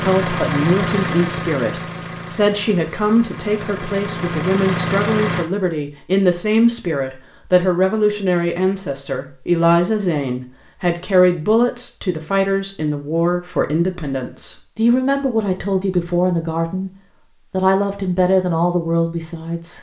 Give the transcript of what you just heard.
health but militant in spirit, said she had come to take her place with the women struggling for liberty in the same spirit that her revolutionary ancestor, Eliza Zane, had carried bullets to the fighters in the war for independence. Do you remember what I told you before in the garden? That I loved him better than all the world besides?